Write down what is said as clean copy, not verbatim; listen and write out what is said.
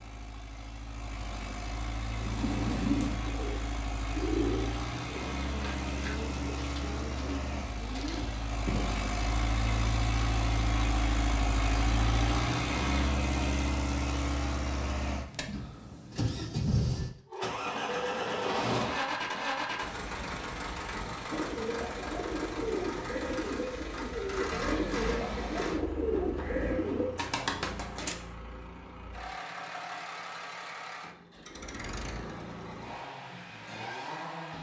(no speech)